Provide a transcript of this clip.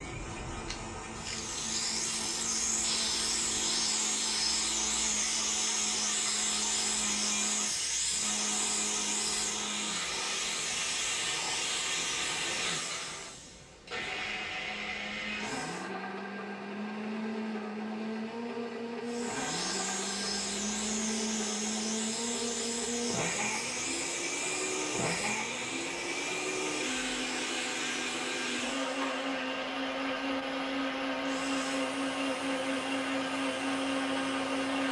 (no speech)